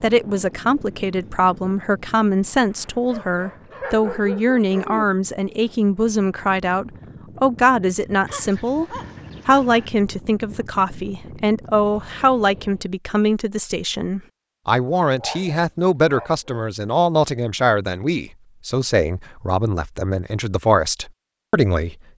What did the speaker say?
That it was a complicated problem her common sense told her, though her yearning arms and aching bosom cried out, "Oh God, is it not simple?" How like him to think of the coffee, and oh, how like him to be coming to the station. "I warrant he hath no better customers in all Nottinghamshire than we." So saying, Robin left them and entered the forest. Accordingly,